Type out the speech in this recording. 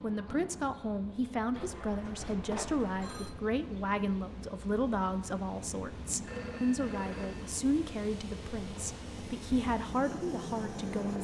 When the prince got home, he found his brothers had just arrived with great wagon loads of little dogs of all sorts. The prince's arrival was soon carried to the prince, but he had hardly the heart to go inside.